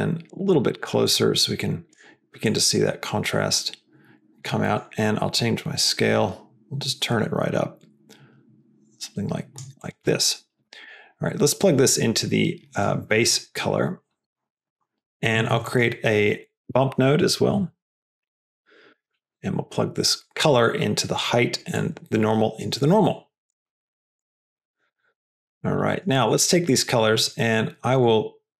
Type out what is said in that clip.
and a little bit closer so we can begin to see that contrast come out. And I'll change my scale. We'll just turn it right up, something like this. All right, let's plug this into the base color, and I'll create a bump node as well. And we'll plug this color into the height and the normal into the normal. All right, now let's take these colors, and I will